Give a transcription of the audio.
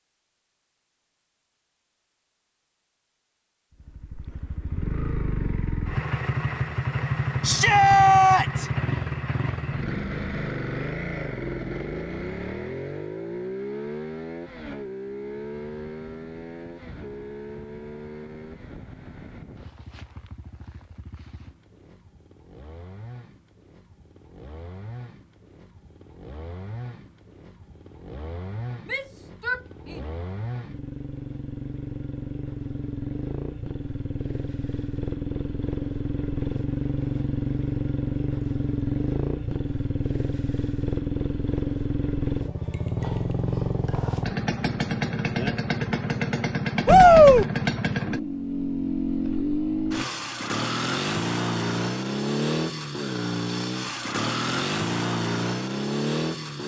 Shit!